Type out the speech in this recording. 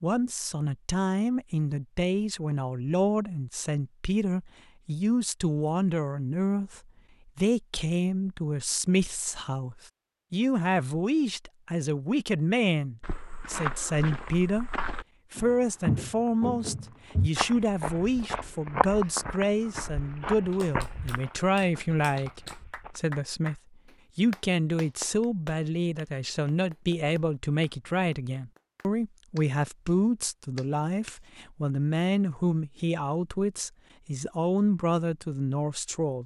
Once on a time, in the days when our Lord and St. Peter used to wander on earth, they came to a smith's house. "You have wished as a wicked man," said St. Peter. "First and foremost, you should have wished for God's grace and goodwill." "You may try if you like," said the smith. "You can do it so badly that I shall not be able to make it right again." We have boots to the life, while the man whom he outwits, his own brother to the North Stroll.